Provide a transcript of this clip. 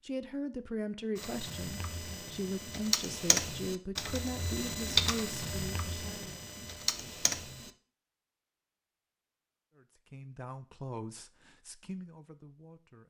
She had heard the peremptory question. She looked anxiously at the Jew, but could not read his face beneath the shadow. Birds came down close, skimming over the water